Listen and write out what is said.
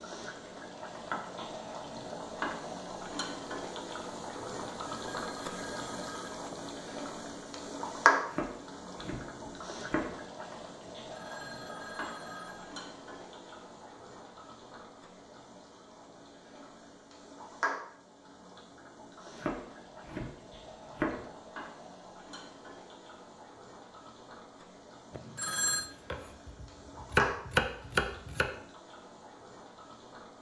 (no speech)